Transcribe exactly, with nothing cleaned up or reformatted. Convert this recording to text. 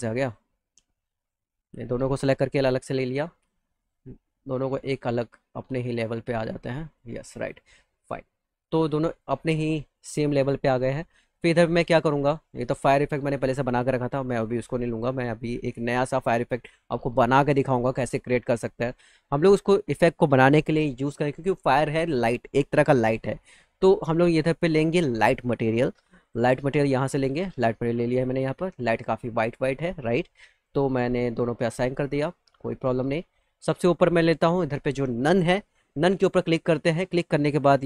आ गया, ये दोनों को सेलेक्ट करके अलग से ले लिया, दोनों को एक अलग अपने ही लेवल पे आ जाते हैं। यस राइट फाइन, तो दोनों अपने ही सेम लेवल पे आ गए हैं। फिर इधर मैं क्या करूँगा, ये तो फायर इफेक्ट मैंने पहले से बना के रखा था, मैं अभी उसको नहीं लूँगा, मैं अभी एक नया सा फायर इफेक्ट आपको बना के दिखाऊंगा कैसे क्रिएट कर सकते हैं हम लोग। उसको इफेक्ट को बनाने के लिए यूज़ करें, क्योंकि फायर है लाइट, एक तरह का लाइट है, तो हम लोग इधर पे लेंगे लाइट मटेरियल। लाइट मटेरियल यहाँ से लेंगे, लाइट मटेरियल ले लिया है मैंने यहाँ पर। लाइट काफ़ी वाइट वाइट है राइट, तो मैंने दोनों पे असाइन कर दिया, कोई प्रॉब्लम नहीं। सबसे ऊपर मैं लेता हूँ इधर पे जो नन है, नन के ऊपर क्लिक करते हैं। क्लिक करने के बाद